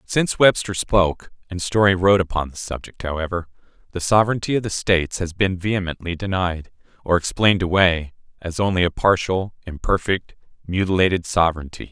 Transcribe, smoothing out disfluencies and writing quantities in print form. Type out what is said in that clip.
Since Webster spoke and Story wrote upon the subject, however, the sovereignty of the states has been vehemently denied, or explained away as only a partial, imperfect, mutilated sovereignty.